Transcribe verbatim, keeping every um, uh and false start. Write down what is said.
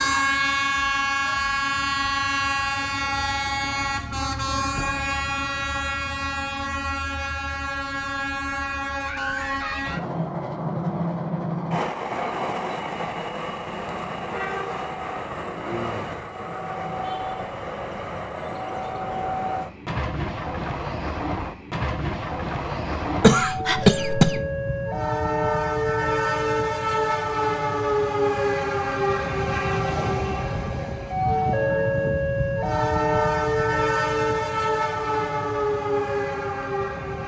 (no speech)